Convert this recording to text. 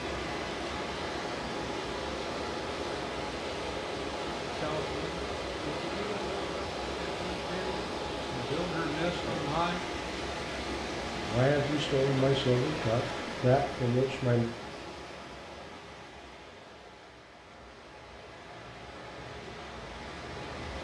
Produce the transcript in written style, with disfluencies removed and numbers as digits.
Why have you stolen my silver cup, that from which my